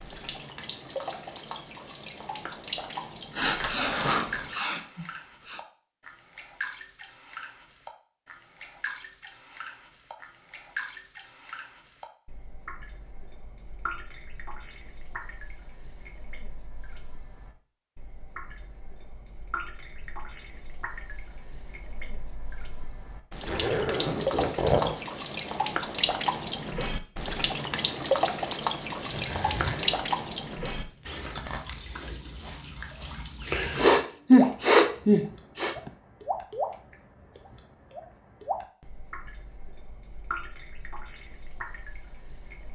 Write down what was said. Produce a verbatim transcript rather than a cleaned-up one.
(no speech)